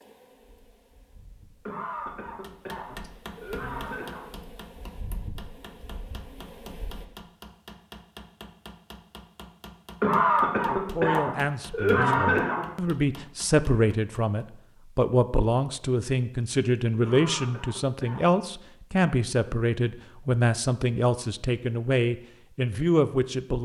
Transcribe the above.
Corporeal and spiritual never be separated from it, but what belongs to a thing considered in relation to something else can be separated when that something else is taken away, in view of which it belongs